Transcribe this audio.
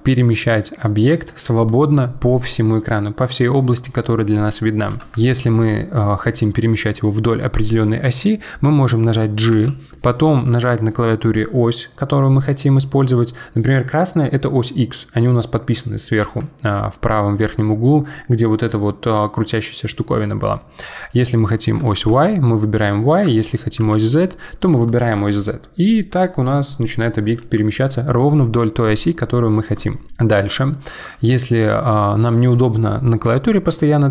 перемещать объект свободно по всему экрану, по всей области, которая для нас видна. Если мы хотим перемещать его вдоль определенной оси, мы можем нажать G, потом нажать на клавиатуре ось, которую мы хотим использовать. Например, красная — это ось X, они у нас подписаны сверху в правом верхнем углу, где вот эта вот крутящаяся штуковина была. Если мы хотим ось Y, мы выбираем Y, если хотим ось Z, то мы выбираем ось Z. И так у нас начинает объект перемещаться ровно вдоль той оси, которую мы хотим. Дальше, если нам неудобно на клавиатуре постоянно